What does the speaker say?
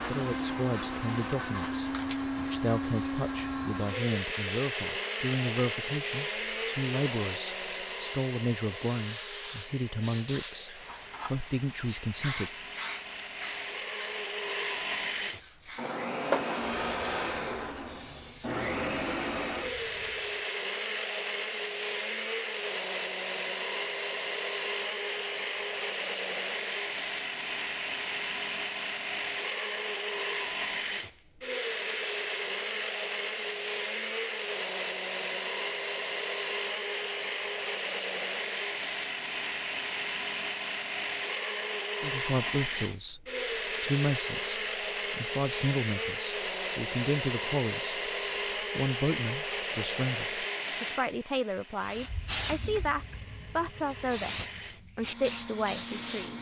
Federate scribes claim the documents, which thou canst touch with thy hand and verify. During the verification, 2 labourers stole a measure of grain and hid it among bricks. Both dignitaries consented. Earth tillers, 2 masons, and 5 sandal makers were condemned to the quarries. 1 boatman was strangled. The sprightly tailor replied, I see that, but also this, and stitched away his tree.